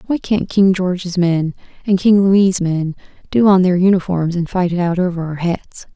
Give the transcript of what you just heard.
What can't King George's men and King Louis's men do on their uniforms and fight it out over our heads?